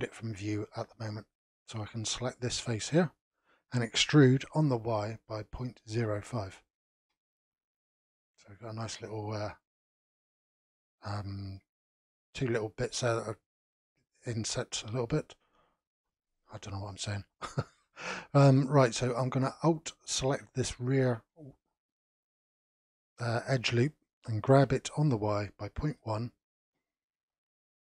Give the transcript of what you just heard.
it from view at the moment. So I can select this face here and extrude on the Y by 0.05. So we've got a nice little two little bits there that are inset a little bit. I don't know what I'm saying. Right, so I'm going to Alt select this rear edge loop and grab it on the Y by 0.1